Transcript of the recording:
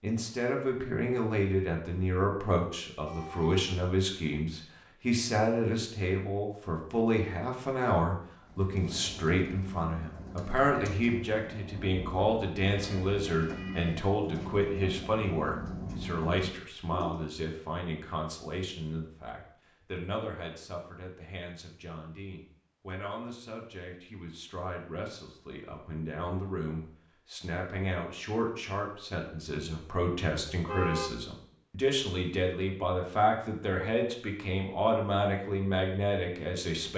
Instead of appearing elated at the near approach of the fruition of his schemes, he sat at his table for fully half an hour, looking straight in front of him. Apparently he objected to being called a dancing lizard and told to quit his funny work. Sir Leicester smiled, as if finding consolation in the fact that another had suffered at the hands of John Dene. When on the subject, he would stride restlessly up and down the room, snapping out short, sharp sentences of protest and criticism, additionally deadened by the fact that their heads became automatically magnetic as they sped